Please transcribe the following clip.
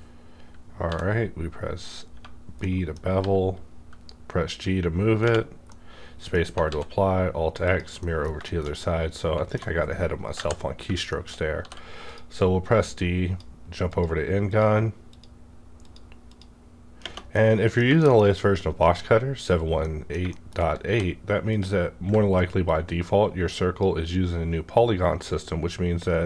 Alright, we press B to bevel, press G to move it, spacebar to apply, Alt X, mirror over to the other side. So I think I got ahead of myself on keystrokes there. So we'll press D, jump over to InGun. And if you're using the latest version of Boxcutter, 718.8, that means that more than likely by default your circle is using a new polygon system, which means that